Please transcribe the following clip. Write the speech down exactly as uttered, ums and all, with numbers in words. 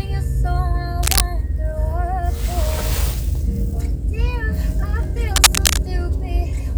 (no speech)